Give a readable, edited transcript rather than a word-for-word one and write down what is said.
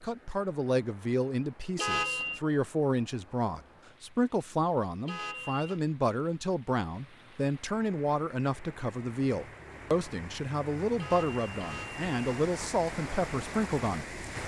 Cut part of a leg of veal into pieces, 3 or 4 inches broad. Sprinkle flour on them, fry them in butter until brown, then turn in water enough to cover the veal. Roasting should have a little butter rubbed on it and a little salt and pepper sprinkled on it.